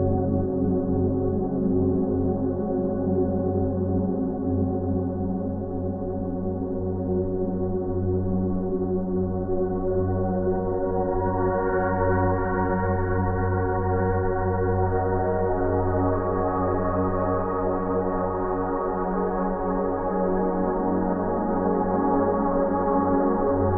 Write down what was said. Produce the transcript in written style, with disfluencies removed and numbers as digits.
(no speech)